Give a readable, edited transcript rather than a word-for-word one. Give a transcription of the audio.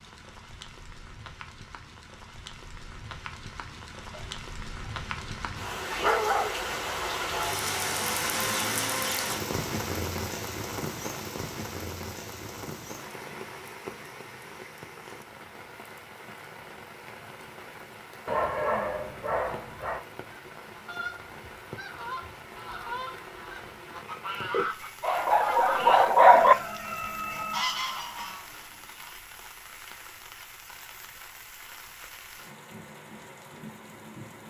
(no speech)